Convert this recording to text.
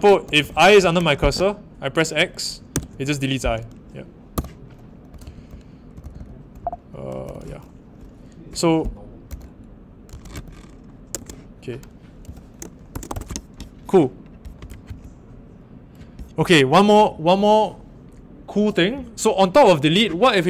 So if I is under my cursor, I press X, it just deletes I. Yeah. Yeah. So, okay. Cool. Okay, one more cool thing. So on top of delete, what if